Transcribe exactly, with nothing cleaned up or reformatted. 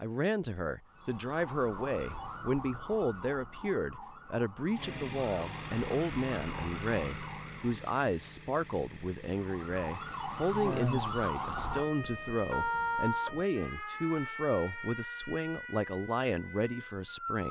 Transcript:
I ran to her to drive her away, when behold, there appeared at a breach of the wall an old man in gray, whose eyes sparkled with angry ray, holding in his right a stone to throw, and swaying to and fro with a swing like a lion ready for a spring.